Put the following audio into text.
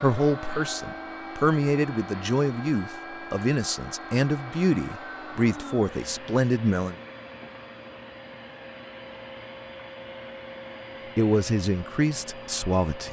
Her whole person, permeated with the joy of youth, of innocence, and of beauty, breathed forth a splendid melancholy. It was his increased suavity,